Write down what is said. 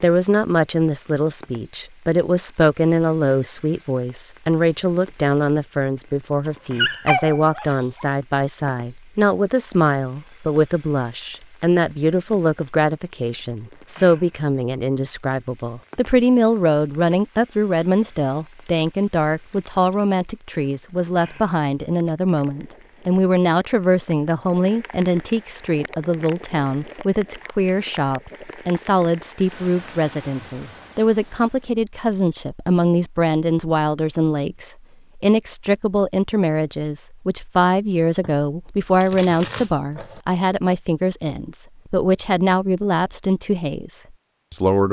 There was not much in this little speech, but it was spoken in a low, sweet voice, and Rachel looked down on the ferns before her feet as they walked on side by side, not with a smile, but with a blush, and that beautiful look of gratification, so becoming and indescribable. The pretty mill road running up through Redmond Still, dank and dark with tall romantic trees, was left behind in another moment, and we were now traversing the homely and antique street of the little town with its queer shops and solid steep-roofed residences. There was a complicated cousinship among these Brandons, Wilders, and Lakes, inextricable intermarriages, which 5 years ago, before I renounced the bar, I had at my fingers' ends, but which had now relapsed into haze. Slower